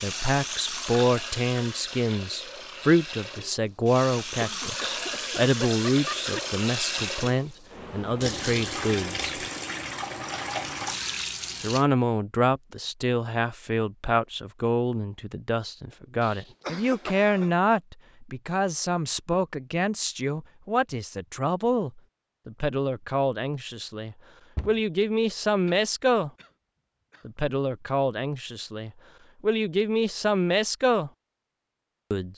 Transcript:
Their packs bore tanned skins, fruit of the saguaro cactus, edible roots of the mescal plant, and other trade goods. Geronimo dropped the still half-filled pouch of gold into the dust and forgot it. If you care not, because some spoke against you, what is the trouble? The peddler called anxiously. Will you give me some mescal? The peddler called anxiously. Will you give me some mescal? Goods.